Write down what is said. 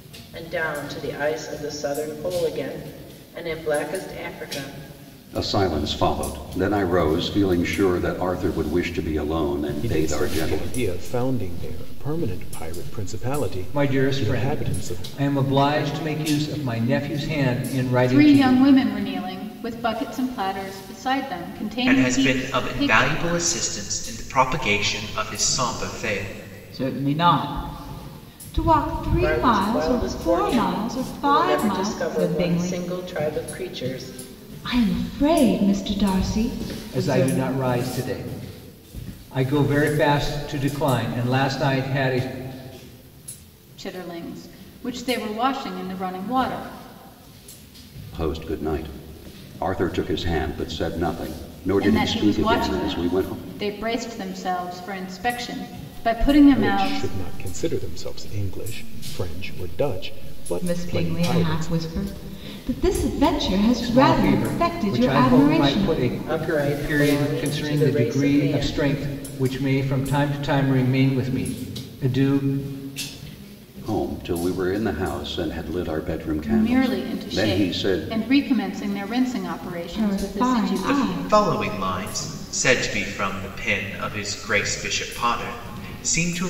and down to the ice of the southern pole again, and in blackest Africa. A silence followed. Then I rose, feeling sure that Arthur would wish to be alone, and bade our gentleman. The idea of founding there a permanent pirate principality. My dearest friend, I am obliged to make use of my nephew's hand in writing. 3 young women were kneeling, with buckets and platters beside them, containing. And has been of invaluable assistance in the propagation of his somber faith. Certainly not. To walk 3 miles, or 4 miles, or 5 miles, said Bingley. Single tribe of creatures. I am afraid, Mr. Darcy. As I do not rise today. I go very fast to decline, and last night had a... chitterlings, which they were washing in the running water. Host, good night. Arthur took his hand, but said nothing, nor did he speak again as we went on. They braced themselves for inspection by putting their mouths... should not consider themselves English, French, or Dutch, but Miss Bingley half-whispered. But this adventure has rather affected your admiration. Which I hope might put a period concerning the degree of strength which may from time to time remain with me. Adieu. Home till we were in the house and had lit our bedroom candles. Merely into then he said, and recommencing their rinsing operations with the following lines, said to be from the pen of his Grace Bishop Potter, seem to